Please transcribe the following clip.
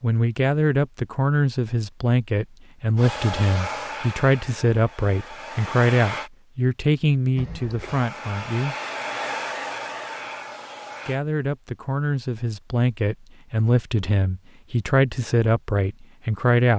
When we gathered up the corners of his blanket and lifted him, he tried to sit upright and cried out, "You're taking me to the front, aren't you?" Gathered up the corners of his blanket and lifted him, he tried to sit upright and cried out,